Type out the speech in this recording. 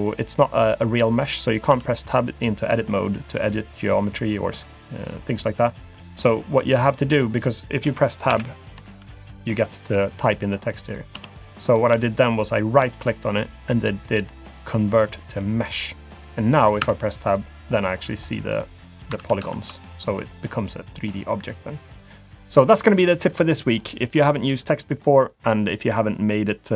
It's not a real mesh, so you can't press tab into edit mode to edit geometry or things like that. So what you have to do, because if you press tab, you get to type in the text here. So what I did then was I right-clicked on it and then did convert to mesh. And now if I press tab, then I actually see the polygons. So it becomes a 3D object then. So that's going to be the tip for this week. If you haven't used text before, and if you haven't made it